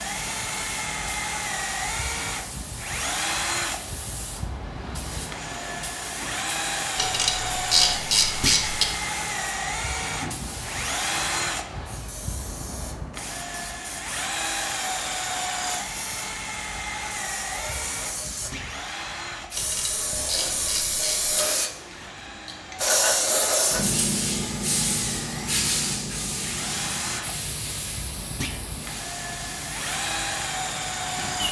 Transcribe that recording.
(no speech)